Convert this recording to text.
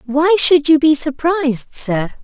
Why should you be surprised, sir?